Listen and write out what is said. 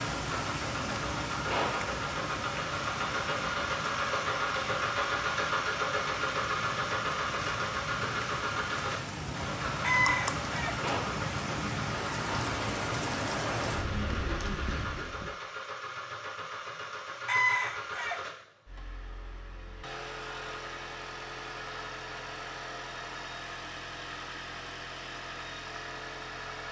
(no speech)